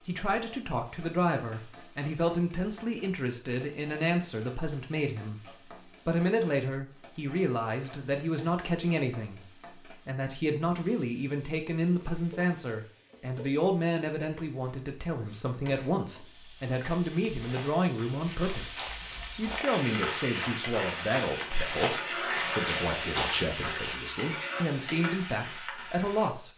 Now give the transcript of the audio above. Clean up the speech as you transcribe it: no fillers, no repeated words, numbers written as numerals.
He tried to talk to the driver, and he felt intensely interested in an answer the peasant made him. But a minute later he realized that he was not catching anything, and that he had not really even taken in the peasant's answer, and the old man evidently wanted to tell him something at once, and had come to meet him in the drawing-room on purpose. "You don't mean to say that you swallowed that old pickle?" said the black-bearded chap incredulously, and seemed, in fact, at a loss